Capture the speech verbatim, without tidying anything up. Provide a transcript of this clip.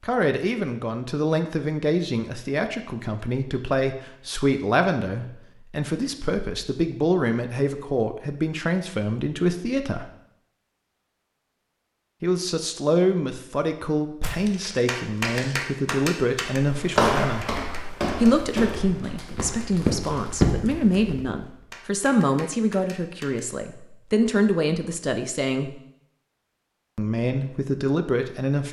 Curry had even gone to the length of engaging a theatrical company to play Sweet Lavender, and for this purpose the big ballroom at Hever Court had been transformed into a theatre. He was a slow, methodical, painstaking man with a deliberate and an official manner. He looked at her keenly, expecting a response, but Mary made him none. For some moments he regarded her curiously, then turned away into the study, saying, "Man with a deliberate and an official